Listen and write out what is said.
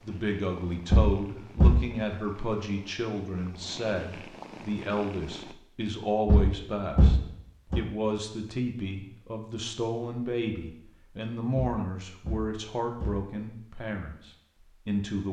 The big ugly toad, looking at her pudgy children, said, "The eldest is always best." It was the teepee of the stolen baby, and the mourners were its heartbroken parents. Into the